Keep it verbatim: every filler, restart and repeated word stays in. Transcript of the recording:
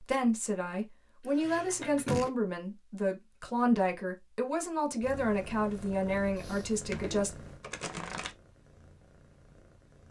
Then, said I, when you led us against the lumberman, the Klondiker, it wasn't altogether on account of the unerring artistic adjust...